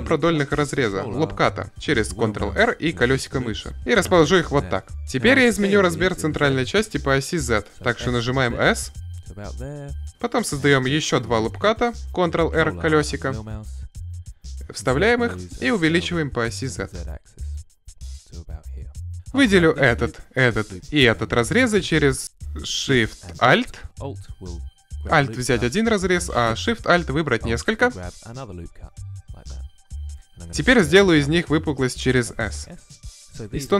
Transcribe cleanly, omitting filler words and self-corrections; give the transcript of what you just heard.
продольных разреза, лобката, через Ctrl-R и колесико мыши. И расположу их вот так. Теперь я изменю размер центральной части по оси Z, так что нажимаем S. Потом создаем еще 2 лобката, Ctrl-R колесико. Вставляем их и увеличиваем по оси Z. Выделю этот и этот разрезы через Shift-Alt. Alt взять один разрез, а Shift-Alt выбрать несколько. Теперь сделаю из них выпуклость через S.